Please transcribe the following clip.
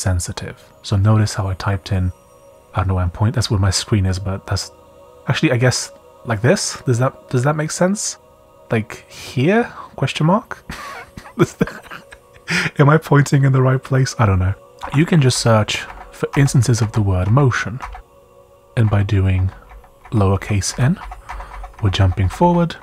sensitive. So notice how I typed in, I don't know why I'm pointing, that's what my screen is, but that's actually, I guess, like this. Does that make sense? Like here? Question mark? Am I pointing in the right place? I don't know. You can just search for instances of the word motion, and by doing lowercase n, we're jumping forward,